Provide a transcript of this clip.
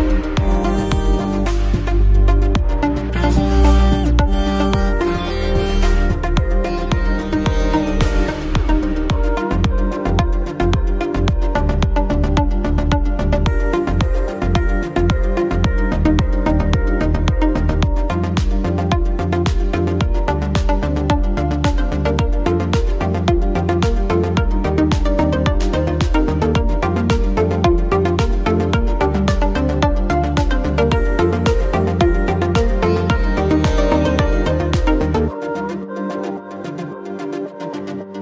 (no speech)